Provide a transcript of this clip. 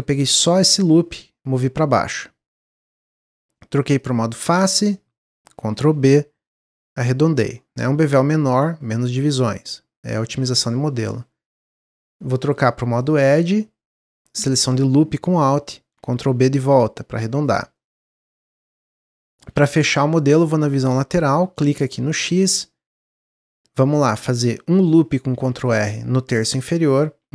Eu peguei só esse loop, movi para baixo. Troquei para o modo face, Ctrl B, arredondei. É um bevel menor, menos divisões. É a otimização de modelo. Vou trocar para o modo Edge, seleção de loop com Alt, Ctrl B de volta para arredondar. Para fechar o modelo, vou na visão lateral, clica aqui no X. Vamos lá, fazer um loop com Ctrl R no terço inferior.